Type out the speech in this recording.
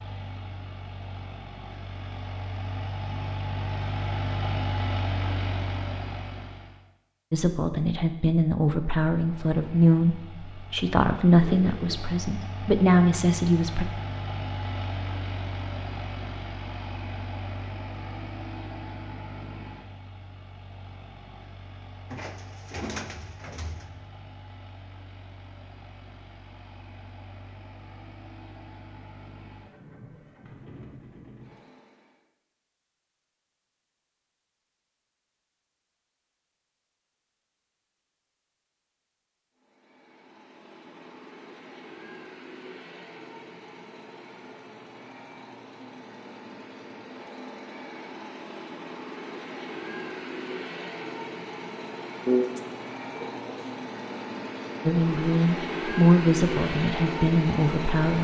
Visible than it had been in the overpowering flood of noon. She thought of nothing that was present, but now necessity was present. Living green, more visible than it had been in the overpowering